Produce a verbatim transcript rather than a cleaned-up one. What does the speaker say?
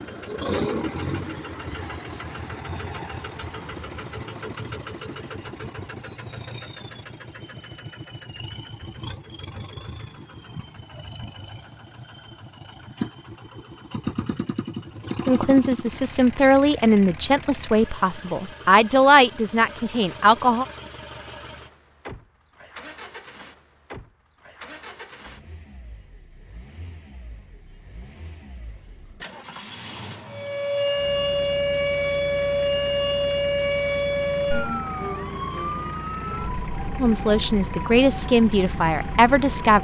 Cleanses the system thoroughly and in the gentlest way possible. Idelight does not contain alcohol. Holmes lotion is the greatest skin beautifier ever discovered.